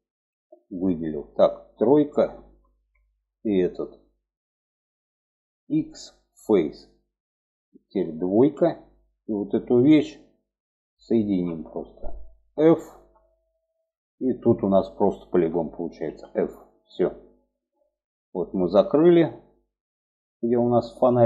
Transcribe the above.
выделил. Так, тройка и этот X-Face. Теперь двойка. И вот эту вещь соединим просто. F. И тут у нас просто полигон получается F. Все. Вот мы закрыли, где у нас фонарь.